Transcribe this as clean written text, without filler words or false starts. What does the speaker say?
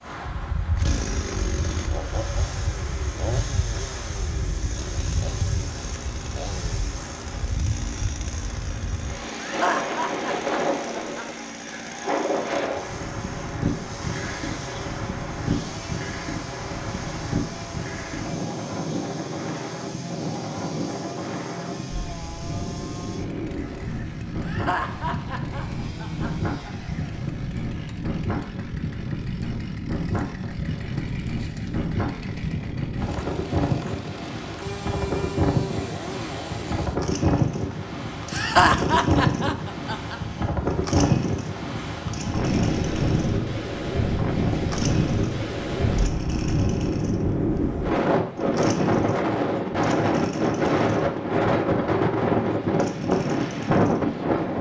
(no speech)